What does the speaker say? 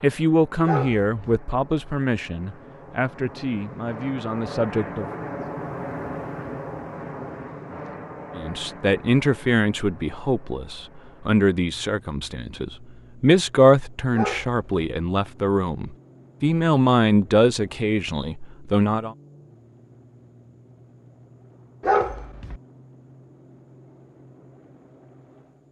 If you will come here, with Papa's permission, after tea, my views on the subject of that interference would be hopeless under these circumstances. Miss Garth turned sharply and left the room. Female mind does occasionally, though not all.